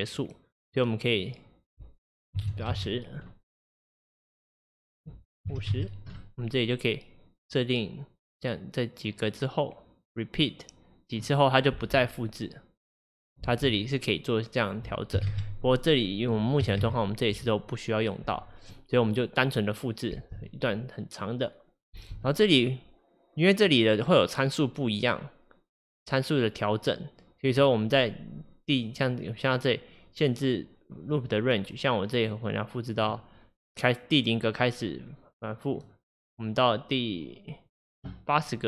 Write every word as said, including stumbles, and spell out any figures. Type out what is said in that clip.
结束，所以我们可以八十、五十，我们这里就可以设定这样，在几个之后 repeat 几次后，它就不再复制。它这里是可以做这样调整，不过这里因为我们目前的状况，我们这里是都不需要用到，所以我们就单纯的复制一段很长的。然后这里因为这里的会有参数不一样，参数的调整，所以说我们在第像像这里限制 loop 的 range， 像我这里我要复制到开第零个开始反复，我们到第八十个。